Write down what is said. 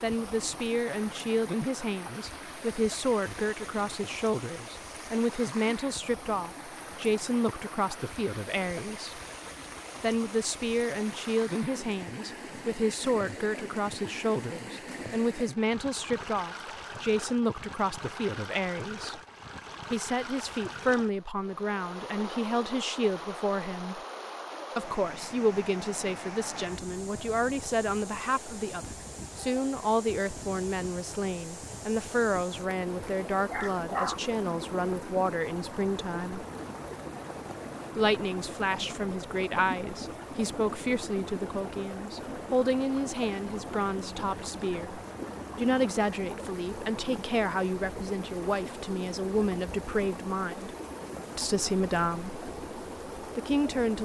Then with the spear and shield in his hands, with his sword girt across his shoulders, and with his mantle stripped off, Jason looked across the field of Ares. Then with the spear and shield in his hands, with his sword girt across his shoulders, and with his mantle stripped off, Jason looked across the field of Ares. He set his feet firmly upon the ground, and he held his shield before him. Of course, you will begin to say for this gentleman what you already said on the behalf of the other. Soon all the earthborn men were slain, and the furrows ran with their dark blood as channels run with water in springtime. Lightnings flashed from his great eyes. He spoke fiercely to the Colchians, holding in his hand his bronze-topped spear. Do not exaggerate, Philippe, and take care how you represent your wife to me as a woman of depraved mind. Ceci, madame. The king turned to